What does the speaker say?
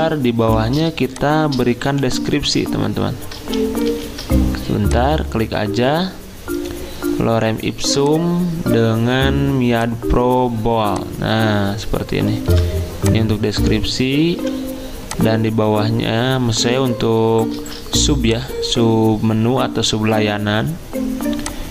Di bawahnya kita berikan deskripsi, teman-teman. Sebentar, klik aja lorem ipsum dengan Miad Pro Boal. Nah, seperti ini. Ini untuk deskripsi, dan di bawahnya misalnya untuk sub ya, sub menu atau sub layanan.